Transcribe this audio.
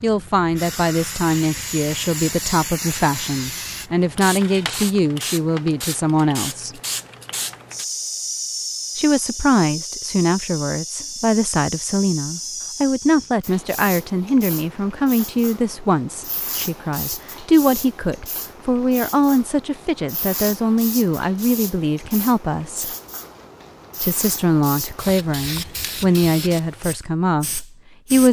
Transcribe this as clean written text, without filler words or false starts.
You'll find that by this time next year she'll be at the top of the fashion, and if not engaged to you, she will be to someone else. She was surprised, soon afterwards, by the sight of Selina. "I would not let Mr. Ireton hinder me from coming to you this once," she cried, "do what he could, for we are all in such a fidget that there's only you I really believe can help us." To sister-in-law to Clavering, when the idea had first come up, he was